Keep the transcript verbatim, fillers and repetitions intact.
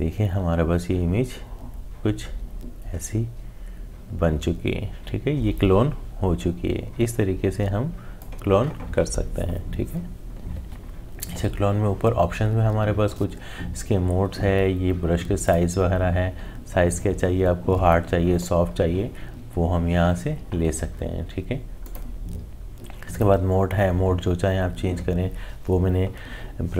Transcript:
देखिए हमारे पास ये इमेज कुछ ऐसी बन चुकी है, ठीक है, ये क्लोन हो चुकी है। इस तरीके से हम क्लोन कर सकते हैं, ठीक है। इसे क्लोन में ऊपर ऑप्शंस में हमारे पास कुछ इसके मोड्स है, ये ब्रश के साइज़ वगैरह है, साइज़ क्या चाहिए आपको, हार्ड चाहिए, सॉफ्ट चाहिए, वो हम यहाँ से ले सकते हैं, ठीक है। इसके बाद मोड है, मोड जो चाहे आप चेंज करें, वो मैंने